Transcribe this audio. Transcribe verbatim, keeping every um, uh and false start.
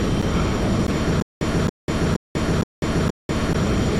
(no speech)